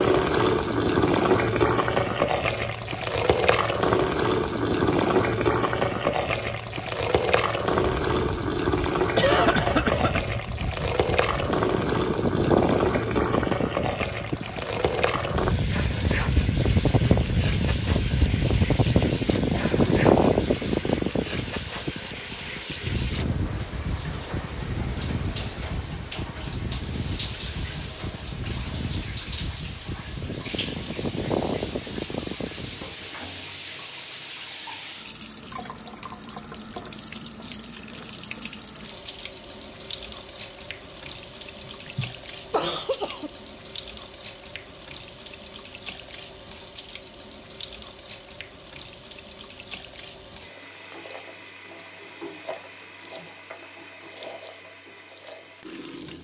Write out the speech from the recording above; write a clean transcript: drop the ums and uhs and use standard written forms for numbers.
(no speech)